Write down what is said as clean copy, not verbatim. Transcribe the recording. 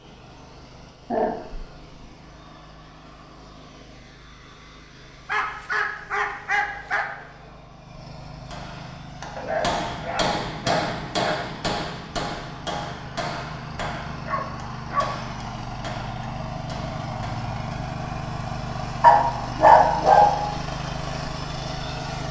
(no speech)